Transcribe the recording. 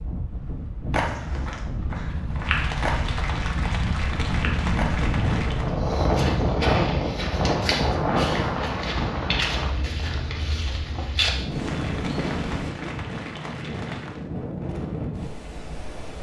(no speech)